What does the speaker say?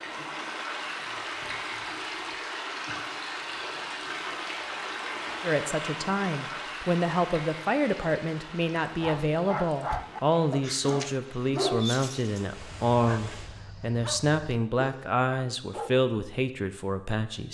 At such a time when the help of the fire department may not be available. All these soldier police were mounted and armed, and their snapping black eyes were filled with hatred for Apaches.